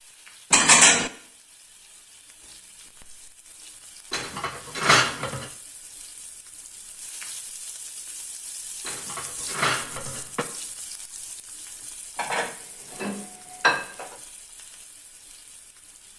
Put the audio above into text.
(no speech)